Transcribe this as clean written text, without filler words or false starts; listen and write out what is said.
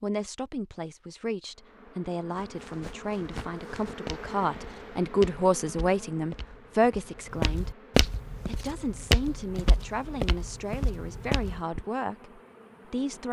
When their stopping place was reached, and they alighted from the train to find a comfortable cart and good horses awaiting them, Fergus exclaimed, "It doesn't seem to me that travelling in Australia is very hard work. These